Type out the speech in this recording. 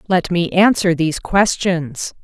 Let me answer these questions.